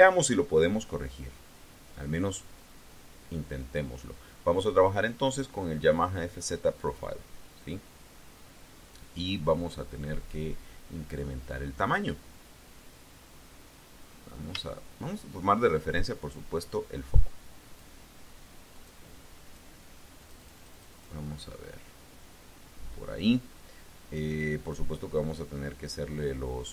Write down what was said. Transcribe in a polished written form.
Veamos si lo podemos corregir. Al menos intentémoslo. Vamos a trabajar entonces con el Yamaha FZ Profile, ¿sí? Y vamos a tener que incrementar el tamaño. Vamos a tomar de referencia, por supuesto, el foco. Vamos a ver por ahí. Por supuesto que vamos a tener que hacerle los